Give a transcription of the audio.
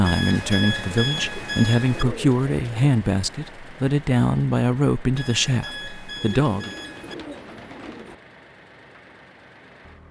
And returning to the village, and having procured a handbasket, let it down by a rope into the shaft. The dog